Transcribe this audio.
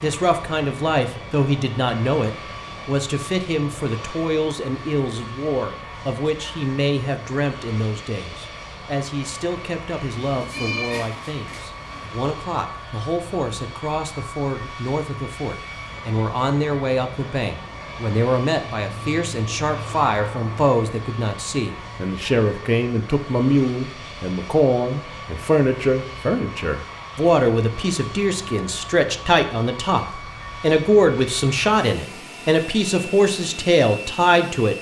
This rough kind of life, though he did not know it, was to fit him for the toils and ills of war, of which he may have dreamt in those days, as he still kept up his love for warlike things. At 1 o'clock, the whole force had crossed the ford north of the fort, and were on their way up the bank, when they were met by a fierce and sharp fire from foes they could not see. And the sheriff came and took my mule, and my corn, and furniture, water with a piece of deerskin stretched tight on the top, and a gourd with some shot in it, and a piece of horse's tail tied to it